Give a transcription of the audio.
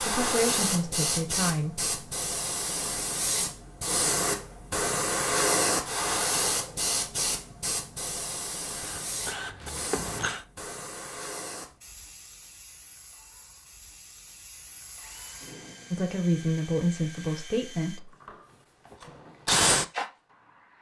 The preparation tends to take their time. Sounds like a reasonable and sensible statement.